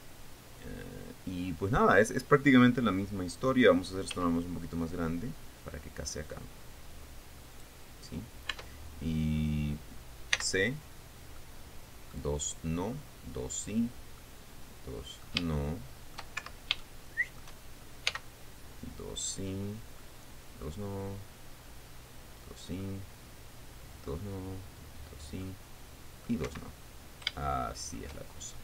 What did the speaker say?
Y pues nada, es prácticamente la misma historia. Vamos a hacer esto nada más un poquito más grande para que case acá, ¿sí? Y C, 2 no, 2 sí, 2 no, 2 sí, 2 no, 2 sí, 2 no, 2 sí y 2 no. Así es la cosa.